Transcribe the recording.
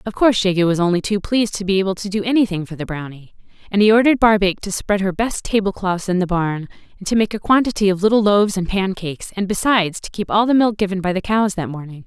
Of course, Jago was only too pleased to be able to do anything for the brownie, and he ordered Barbaik to spread her best tablecloths in the barn, and to make a quantity of little loaves and pancakes, and besides, to keep all the milk given by the cows that morning.